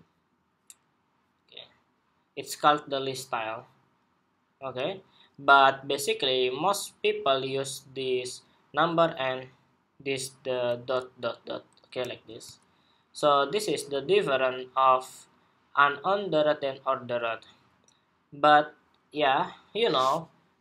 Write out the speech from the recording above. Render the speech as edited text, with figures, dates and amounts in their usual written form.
Okay. It's called the list style. Okay, but basically most people use this number and this the dot. Okay, like this. So this is the difference of an on the route and on the route. But yeah, you know,